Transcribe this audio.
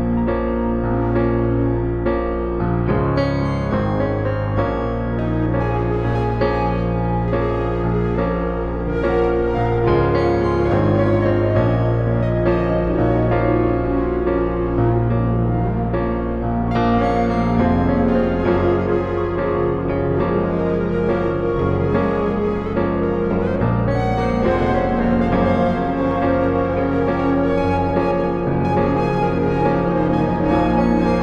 (no speech)